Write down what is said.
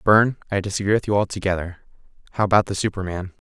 Burn, I disagree with you altogether. How about the Superman?